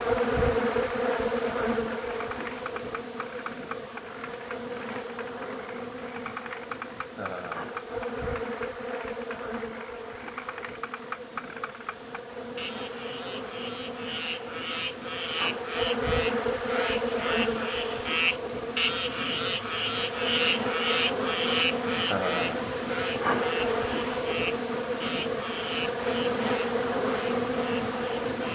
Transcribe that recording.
Uh, uh,